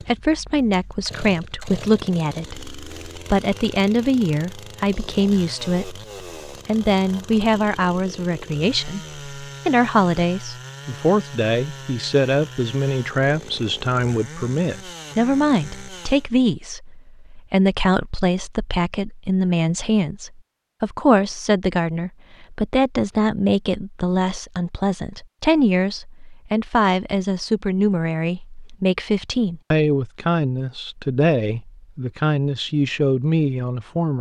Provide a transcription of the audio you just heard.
At first my neck was cramped with looking at it, but at the end of a year I became used to it. And then we have our hours of recreation and our holidays. The fourth day, he set up as many traps as time would permit. Never mind, take these. And the Count placed the packet in the man's hands. Of course, said the gardener, but that does not make it the less unpleasant. 10 years, and 5 as a supernumerary, make 15. Pay with kindness today the kindness you showed me on a former